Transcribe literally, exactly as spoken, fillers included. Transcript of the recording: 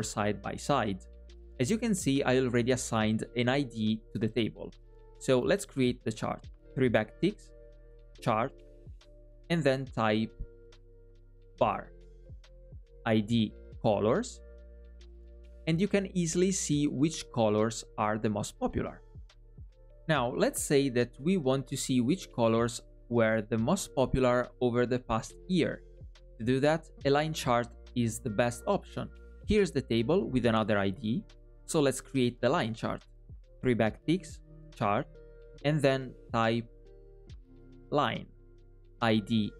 side by side. As you can see, I already assigned an I D to the table. So let's create the chart. Three backticks, chart, and then type bar, I D colors, and you can easily see which colors are the most popular. Now, let's say that we want to see which colors were the most popular over the past year. To do that, a line chart is the best option. Here's the table with another I D. So let's create the line chart. Three backticks, chart, and then type line, I D